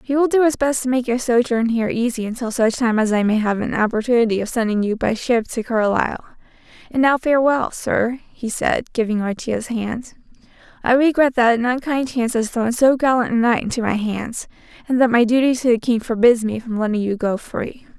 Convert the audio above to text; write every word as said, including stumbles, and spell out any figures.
He will do his best to make your sojourn here easy until such time as I may have an opportunity of sending you by ship to Carlisle. And now farewell, sir, he said, giving Archie his hand. I regret that an unkind chance has thrown so gallant a knight into my hands, and that my duty to the king forbids me from letting you go free.